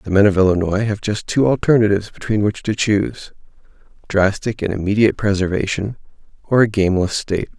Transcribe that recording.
The men of Illinois have just two alternatives between which to choose: drastic and immediate preservation, or a gameless state.